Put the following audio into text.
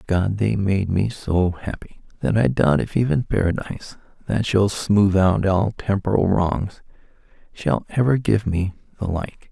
God, they made me so happy that I doubt if even paradise, that shall smooth out all temporal wrongs, shall ever give me the like.